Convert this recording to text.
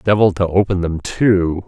devil to open them to,